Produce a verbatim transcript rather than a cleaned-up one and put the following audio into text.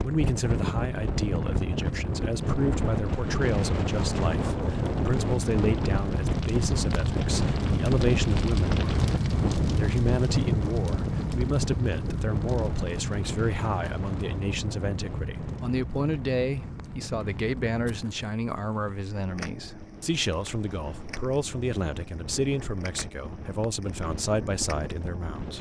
When we consider the high ideal of the Egyptians, as proved by their portrayals of a just life, the principles they laid down as the basis of ethics, and the elevation of women, their humanity in war, we must admit that their moral place ranks very high among the nations of antiquity. On the appointed day, he saw the gay banners and shining armor of his enemies. Seashells from the Gulf, pearls from the Atlantic, and obsidian from Mexico have also been found side by side in their mounds.